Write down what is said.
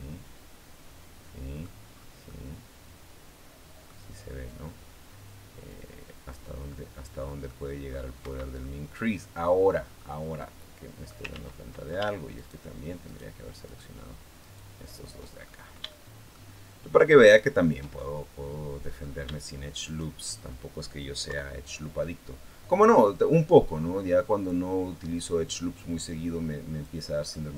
Sí se ve, ¿no? Hasta dónde puede llegar el poder del MinCrease. Ahora que me estoy dando cuenta de algo, y este también tendría que haber seleccionado estos dos de acá. Para que vea que también puedo defenderme sin edge loops. Tampoco es que yo sea edge loop adicto. ¿Cómo no? Un poco, ¿no? Ya cuando no utilizo edge loops muy seguido me empieza a dar síndrome